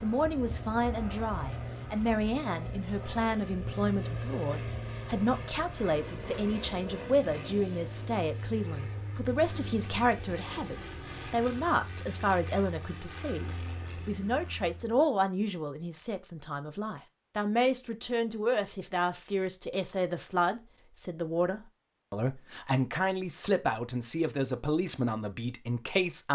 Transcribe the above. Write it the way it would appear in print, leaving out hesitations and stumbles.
The morning was fine and dry, and Marianne, in her plan of employment abroad, had not calculated for any change of weather during their stay at Cleveland. For the rest of his character and habits, they were marked, as far as Elinor could perceive, with no traits at all unusual in his sex and time of life. "Thou mayst return to earth if thou fearest to essay the flood," said the warder, "and kindly slip out and see if there's a policeman on the beat in case